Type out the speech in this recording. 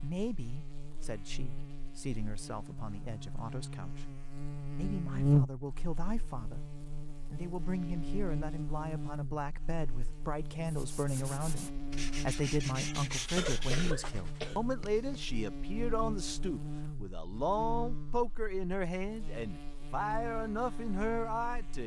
"Maybe," said she, seating herself upon the edge of Otto's couch, "maybe my father will kill thy father, and they will bring him here and let him lie upon a black bed with bright candles burning around him, as they did my Uncle Frederick when he was killed." A moment later, she appeared on the stoop with a long poker in her hand and fire enough in her eye to